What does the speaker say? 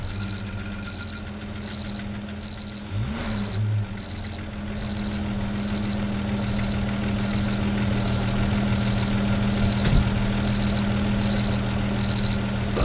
(no speech)